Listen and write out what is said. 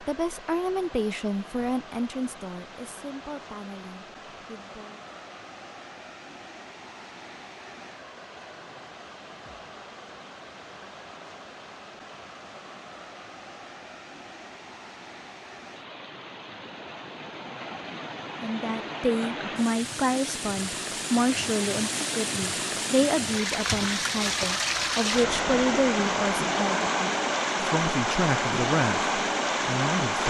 The best ornamentation for an entrance door is simple paneling with bold. And that they might correspond more surely and secretly, they agreed upon a cycle, of which Polidori also held. As long as we track of the raft,